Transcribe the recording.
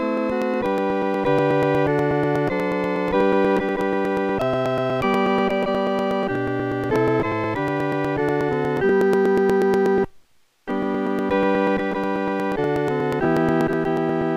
(no speech)